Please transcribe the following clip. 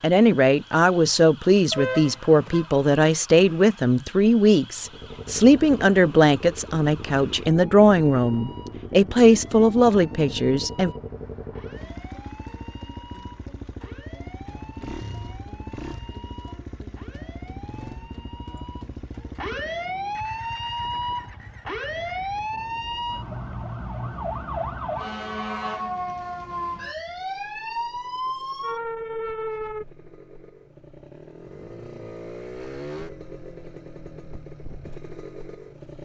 At any rate, I was so pleased with these poor people that I stayed with them 3 weeks, sleeping under blankets on a couch in the drawing room, a place full of lovely pictures and